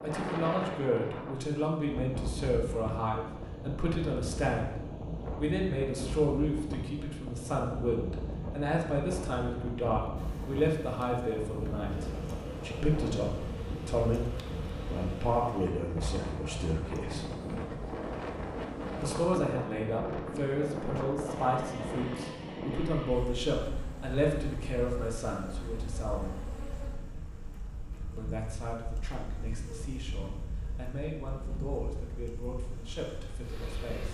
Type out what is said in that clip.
I took a large bird, which had long been meant to serve for a hive, and put it on a stand. We then made a straw roof to keep it from the sun and wind, and as by this time it grew dark, we left the hive there for the night. She picked it up, Tommy, and partway down the circular staircase. The stores I had laid up, furs, pickles, spice and fruits, we put on board the ship and left to the care of my sons who were to sell them. On that side of the trunk next to the seashore, I made one of the doors that we had brought from the ship to fit in the space.